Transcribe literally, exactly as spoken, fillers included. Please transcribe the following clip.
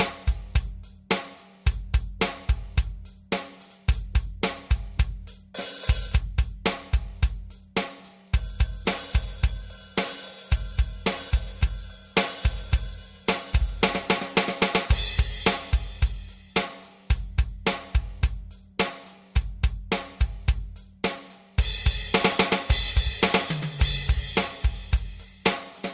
(no speech)